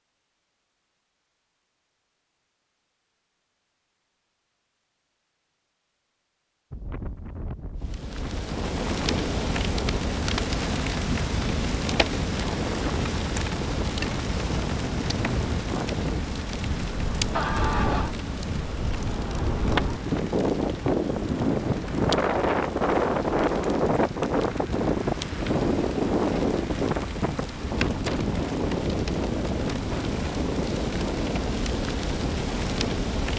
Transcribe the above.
(no speech)